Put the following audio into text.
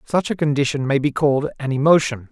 Such a condition may be called an emotion.